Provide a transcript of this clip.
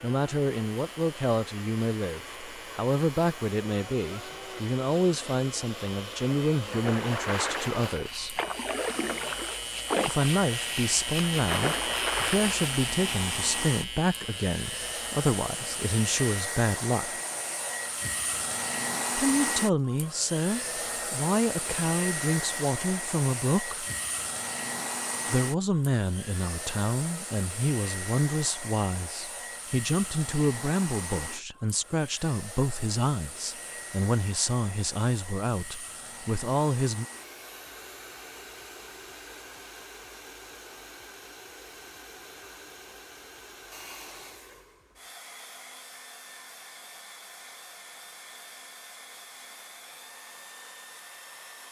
No matter in what locality you may live, however backward it may be, you can always find something of genuine human interest to others. If a knife be spun round, care should be taken to spin it back again, otherwise it ensures bad luck. Can you tell me, sir, why a cow drinks water from a brook? There was a man in our town, and he was wondrous wise. He jumped into a bramble bush and scratched out both his eyes, and when he saw his eyes were out, with all his